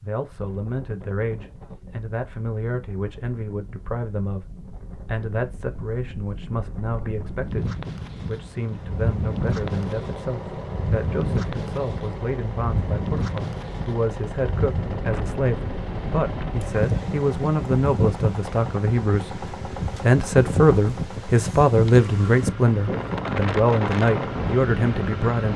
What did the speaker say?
They also lamented their age, and that familiarity which envy would deprive them of, and that separation which must now be expected, which seemed to them no better than death itself. That Joseph himself was laid in bonds by Potiphar, who was his head cook, as a slave. But, he said, he was one of the noblest of the stock of the Hebrews. And said further, his father lived in great splendor, and well in the night he ordered him to be brought in